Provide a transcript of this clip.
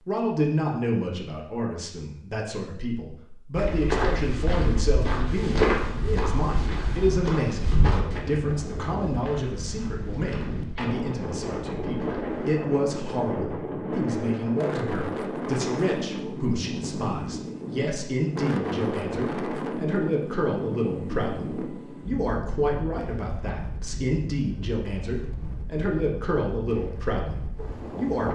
Ronald did not know much about artists and that sort of people, but the expression formed itself conveniently in his mind. It is amazing the difference the common knowledge of a secret will make in the intimacy of two people. It was horrible. He was making war to her, this wretch whom she despised. Yes, indeed, Jill answered, and her lip curled a little proudly. You are quite right about that. Indeed, Jill answered, and her lip curled a little proudly. You are